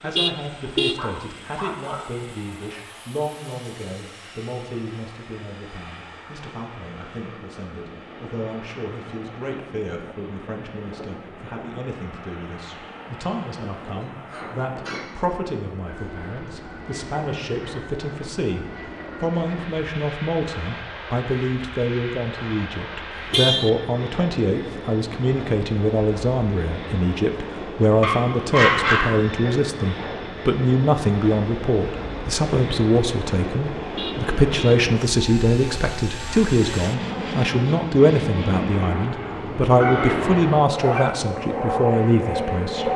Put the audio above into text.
As I have before stated, had it not been the English, long ago, the Maltese must have been overpowered. Mr. Falcone, I think, will send it, although I'm sure he feels great fear from the French minister for having anything to do with this. The time has now come that, profiting of my forbearance, the Spanish ships are fitting for sea. From my information off Malta, I believed they were gone to Egypt. Therefore, on the 28th, I was communicating with Alexandria in Egypt, where I found the Turks preparing to resist them, but knew nothing beyond report. The suburbs of Warsaw taken, the capitulation of the city daily expected. Till he is gone, I shall not do anything about the island, but I will be fully master of that subject before I leave this place.